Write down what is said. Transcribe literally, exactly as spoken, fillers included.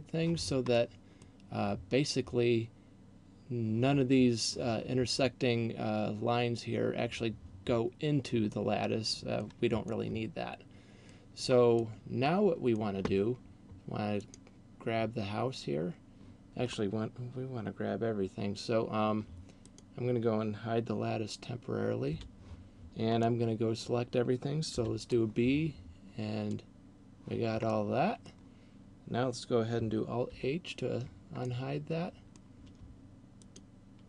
things so that uh, basically none of these uh, intersecting uh, lines here actually go into the lattice. Uh, we don't really need that. So now what we want to do, we want to grab the house here. Actually, want, we want to grab everything. So um, I'm going to go and hide the lattice temporarily. And I'm going to go select everything. So let's do a B, and we got all that. Now let's go ahead and do Alt H to unhide that.